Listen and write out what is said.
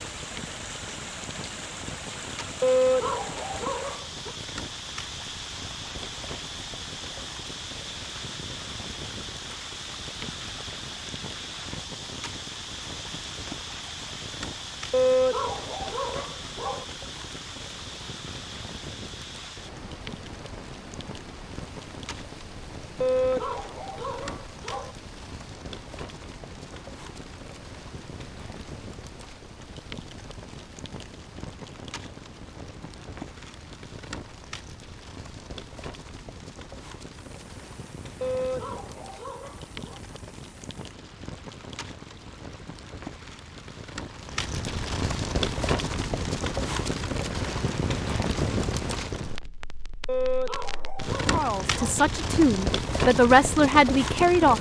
To such a tune that the wrestler had to be carried off